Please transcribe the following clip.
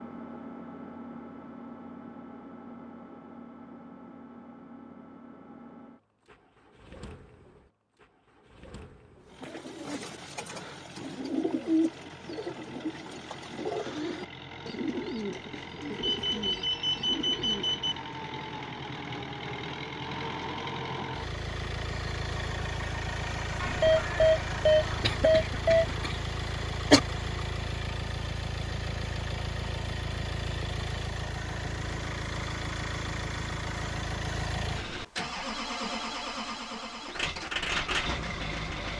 (no speech)